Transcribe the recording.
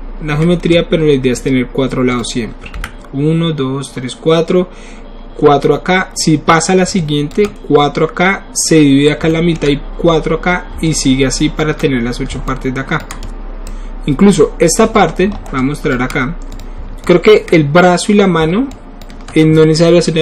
en la geometría, pero la idea es tener 4 lados siempre. 1, 2, 3, 4. 4 acá, si pasa a la siguiente, 4 acá, se divide acá en la mitad y 4 acá, y sigue así para tener las 8 partes de acá. Incluso esta parte, voy a mostrar acá, creo que el brazo y la mano no es necesario hacer